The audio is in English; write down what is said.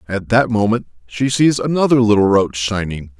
At that moment, she sees another little roach shining.